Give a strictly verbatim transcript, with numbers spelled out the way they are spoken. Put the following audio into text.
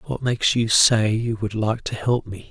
What makes you say you would like to help me?